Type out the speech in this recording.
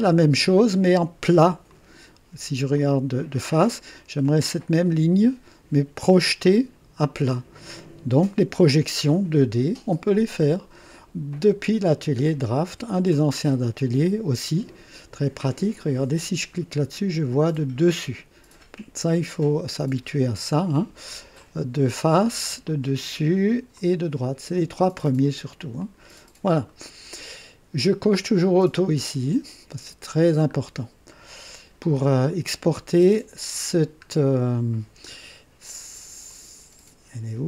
la même chose, mais en plat. Si je regarde de face, j'aimerais cette même ligne, mais projetée à plat. Donc les projections 2D, on peut les faire depuis l'atelier Draft, un des anciens ateliers aussi, très pratique. Regardez, si je clique là-dessus, je vois de dessus. Ça, il faut s'habituer à ça, hein. De face, de dessus et de droite. C'est les 3 premiers surtout, hein. Voilà. Je coche toujours auto ici, c'est très important. Pour exporter cette... elle est où ?